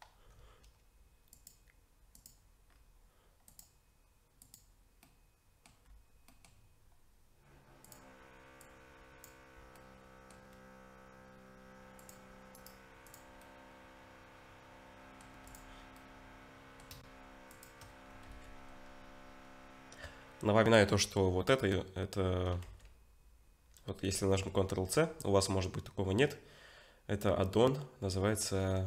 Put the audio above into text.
Напоминаю то, что вот это вот если нажму Ctrl-C, у вас может быть такого нет. Это аддон, называется